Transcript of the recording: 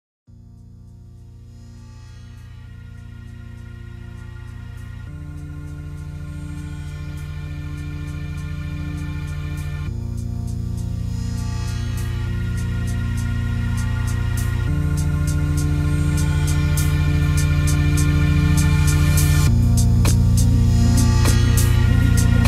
(no speech)